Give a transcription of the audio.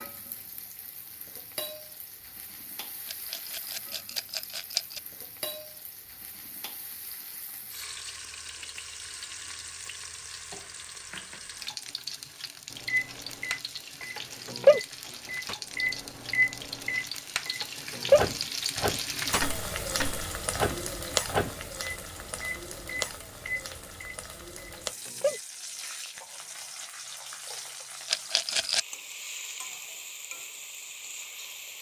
(no speech)